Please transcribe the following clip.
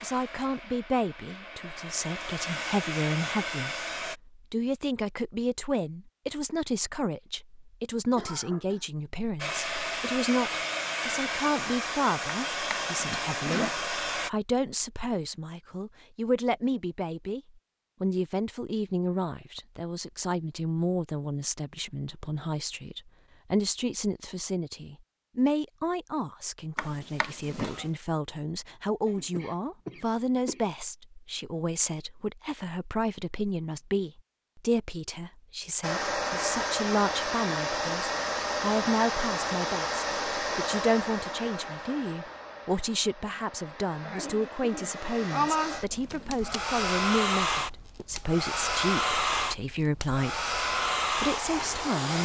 'Cause I can't be baby, Tootle said, getting heavier and heavier. Do you think I could be a twin? It was not his courage. It was not his engaging appearance. It was not, 'cause I can't be father, he said heavily. I don't suppose, Michael, you would let me be baby? When the eventful evening arrived, there was excitement in more than one establishment upon High Street, and the streets in its vicinity. May I ask, inquired Lady Theobald in fell tones, how old you are? Father knows best, she always said, whatever her private opinion must be. Dear Peter, she said, with such a large family, of course, I have now passed my best. But you don't want to change me, do you? What he should perhaps have done was to acquaint his opponents that he proposed to follow a new method. Suppose it's cheap, Tavy replied. But it saves time